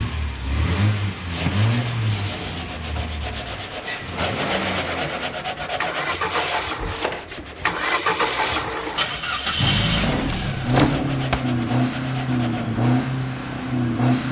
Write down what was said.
(no speech)